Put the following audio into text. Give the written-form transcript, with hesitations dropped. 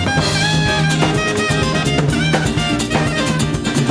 (no speech)